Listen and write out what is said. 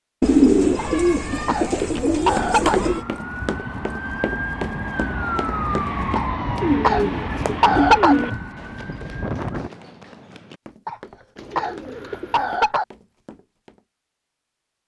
(no speech)